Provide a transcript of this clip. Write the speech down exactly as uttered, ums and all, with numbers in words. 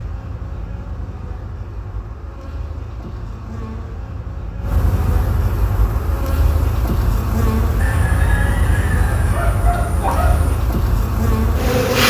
(no speech)